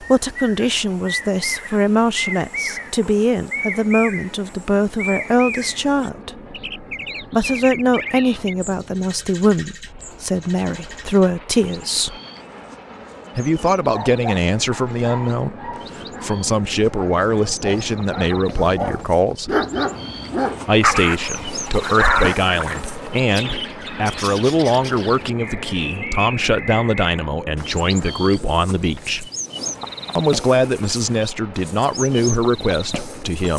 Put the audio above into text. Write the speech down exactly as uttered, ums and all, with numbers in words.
What a condition was this for a marchioness to be in at the moment of the birth of her eldest child? "But I don't know anything about the nasty woman," said Mary through her tears. "Have you thought about getting an answer from the unknown? From some ship or wireless station that may reply to your calls?" Ice Station to Earthquake Island, and after a little longer working of the key, Tom shut down the dynamo and joined the group on the beach. Tom was glad that Missus Nestor did not renew her request to him